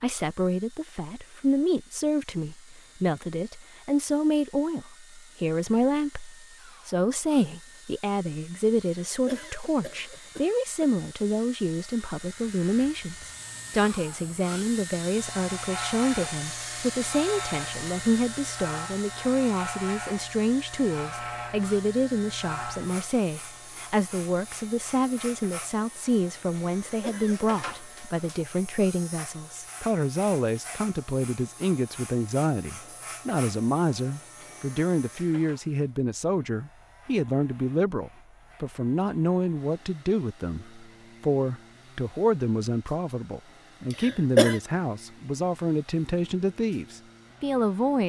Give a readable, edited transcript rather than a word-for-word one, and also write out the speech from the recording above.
I separated the fat from the meat served to me, melted it, and so made oil. Here is my lamp." So saying, the abbé exhibited a sort of torch, very similar to those used in public illuminations. Dantes examined the various articles shown to him with the same attention that he had bestowed on the curiosities and strange tools exhibited in the shops at Marseilles, as the works of the savages in the South Seas from whence they had been brought by the different trading vessels. Padre Zales contemplated his ingots with anxiety, not as a miser, for during the few years he had been a soldier, he had learned to be liberal, but from not knowing what to do with them, for to hoard them was unprofitable, and keeping them in his house was offering a temptation to thieves. Feel a void